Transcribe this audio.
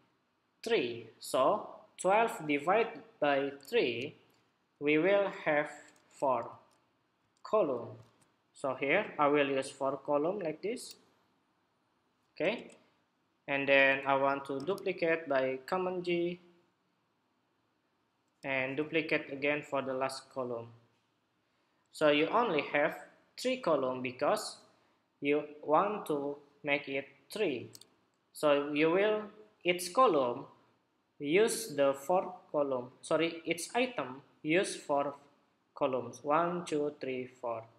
3. So 12 divided by 3, we will have 4 column. So here I will use 4 column like this. Okay, and then I want to duplicate by Command G and duplicate again for the last column. So you only have 3 columns because you want to make it 3. So you will each column use the 4 column. Sorry, each item use 4 columns. 1, 2, 3, 4.